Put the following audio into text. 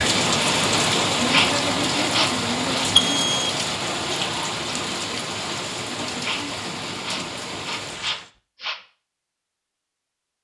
(no speech)